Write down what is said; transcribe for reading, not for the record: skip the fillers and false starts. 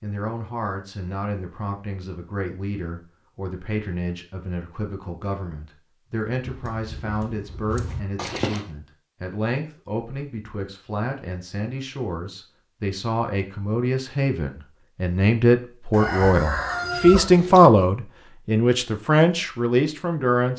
in their own hearts and not in the promptings of a great leader or the patronage of an equivocal government. Their enterprise found its birth and its achievement. At length, opening betwixt flat and sandy shores, they saw a commodious haven, and named it Port Royal. Feasting followed, in which the French, released from durance